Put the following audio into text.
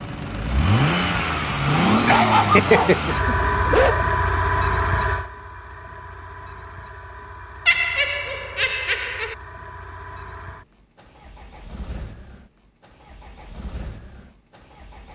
(no speech)